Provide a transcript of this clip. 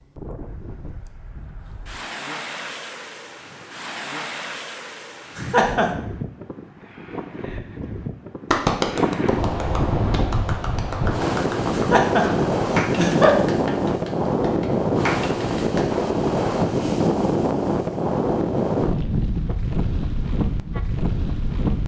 (no speech)